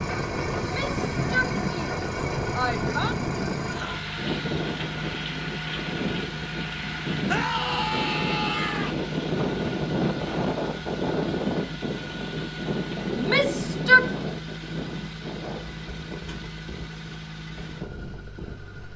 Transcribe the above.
Mr. Peaks, over.